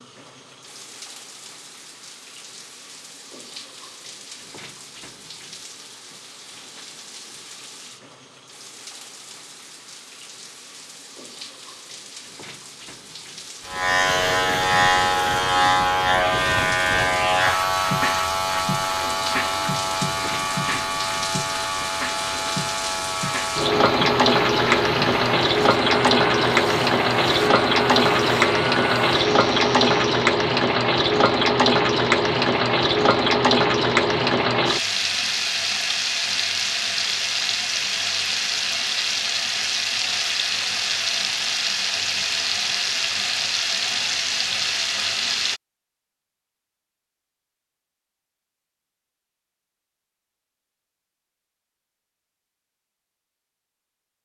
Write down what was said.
(no speech)